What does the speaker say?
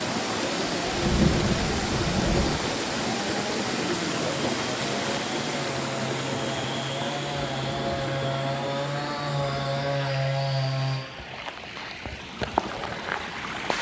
(no speech)